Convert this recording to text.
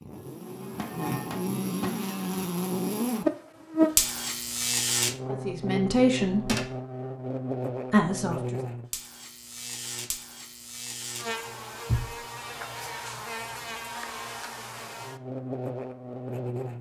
With mentation as after.